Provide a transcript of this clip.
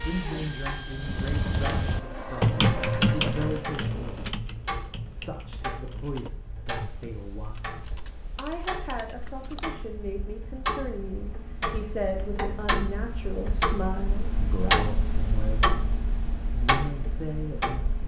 in raindrops from inverted moon. Such is the poison of stable wine. "I have had a proposition made me concerning you," he said with an unnatural smile. Growled Samuel Pepys. "You may say it.